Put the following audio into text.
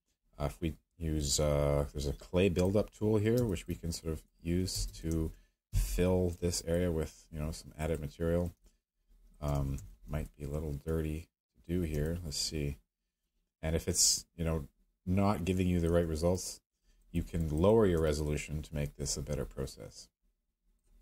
If we use, there's a clay buildup tool here, which we can sort of use to fill this area with, some added material. Might be a little dirty to do here. Let's see. And if it's, not giving you the right results, you can lower your resolution to make this a better process.